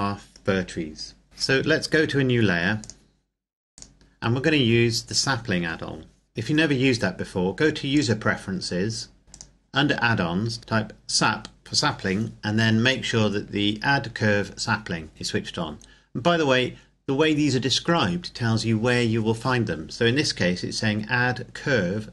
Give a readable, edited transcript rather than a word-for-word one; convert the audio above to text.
fir trees. So let's go to a new layer, and we're going to use the sapling add-on. If you've never used that before, go to User Preferences, under Add-ons, type Sap for sapling, and then make sure that the Add Curve Sapling is switched on. And by the way these are described tells you where you will find them. So in this case it's saying Add Curve